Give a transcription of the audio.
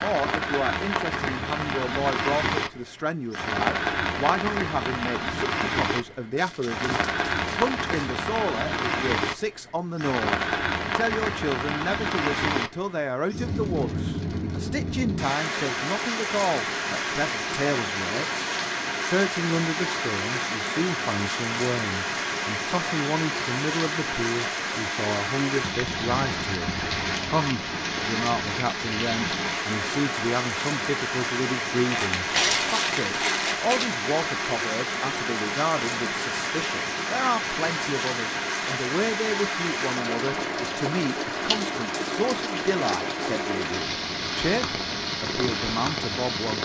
Or if you are interested in having your boy brought up to the strenuous life, why don't you have him make 60 copies of the aphorism, punch in the solar is worth 6 on the nose. Tell your children never to whistle until they are out of the woods. A stitch in time saves nothing at all at present tailors' rates. Searching under the stones, he soon found some worms, and tossing one into the middle of the pool, he saw a hungry fish rise to it. "Hum," remarked the captain again, and he seemed to be having some difficulty with his breathing. "That's it. All these water proverbs are to be regarded with suspicion. There are plenty of others, and the way they refute one another is to me a constant source of delight," said Adrian. "Chip," appealed the man to Bob